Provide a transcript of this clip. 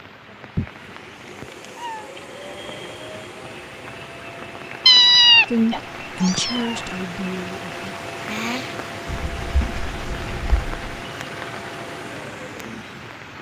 And cherished idea